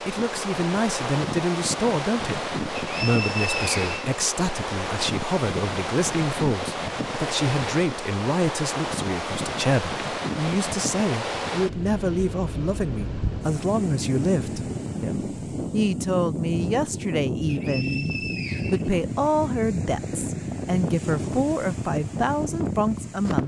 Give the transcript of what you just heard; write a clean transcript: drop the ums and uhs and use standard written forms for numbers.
It looks even nicer than it did in the store, don't it? Murmured Miss Priscilla ecstatically as she hovered over the glistening folds that she had draped in riotous luxury across the chair back. You used to say you would never leave off loving me as long as you lived. You told me yesterday even. Would pay all her debts and give her 4,000 or 5,000 francs a month.